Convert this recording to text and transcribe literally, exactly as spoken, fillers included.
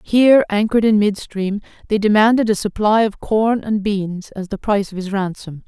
Here, anchored in midstream, they demanded a supply of corn and beans as the price of his ransom.